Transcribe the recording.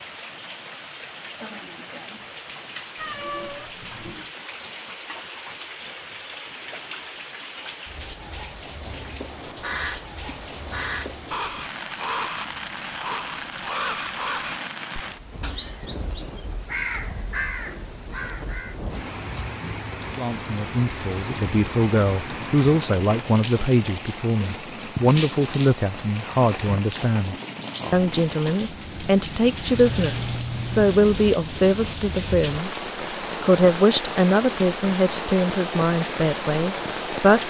Oh my god. Glancing at intervals at the beautiful girl, who was also like one of the pages before me, wonderful to look at and hard to understand. Young gentleman, and takes to business, so will be of service to the firm. Could have wished another person had turned his mind that way, but